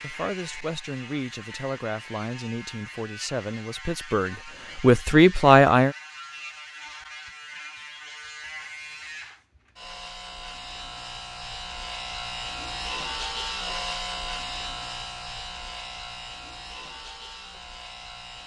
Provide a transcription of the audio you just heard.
The farthest western reach of the telegraph lines in 1847 was Pittsburgh, with 3-ply iron.